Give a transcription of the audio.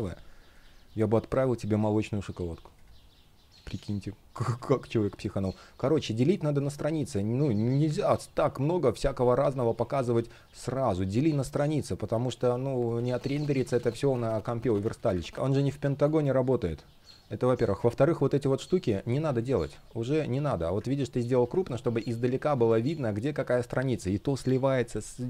я бы отправил тебе молочную шоколадку. Прикиньте, как человек психанул. Короче, делить надо на странице. Ну, нельзя так много всякого разного показывать сразу. Дели на странице, потому что, ну, не отрендерится это все на компе у верстальщика. Он же не в Пентагоне работает. Это, во-первых. Во-вторых, вот эти вот штуки не надо делать. Уже не надо. А вот видишь, ты сделал крупно, чтобы издалека было видно, где какая страница. И то сливается с